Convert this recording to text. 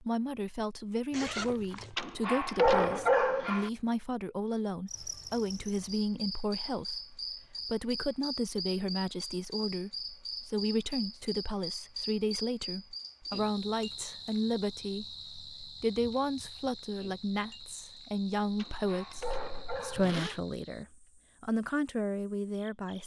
My mother felt very much worried to go to the palace and leave my father all alone, owing to his being in poor health. But we could not disobey Her Majesty's order, so we returned to the palace 3 days later. Around light and liberty, did they once flutter like gnats and young poets? Destroy natural leader. On the contrary, we thereby